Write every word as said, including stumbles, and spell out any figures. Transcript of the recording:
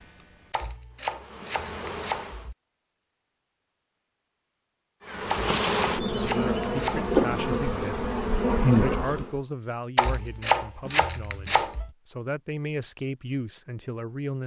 Where secret caches exist, in which articles of value are hidden from public knowledge, so that they may escape use until a real